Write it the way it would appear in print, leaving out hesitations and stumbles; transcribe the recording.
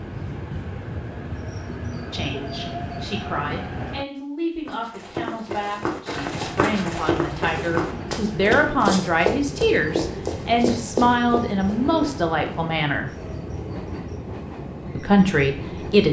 change!" she cried, and leaping off the camel's back, she sprang upon the tiger, who thereupon dried his tears and smiled in a most delightful manner. The country, it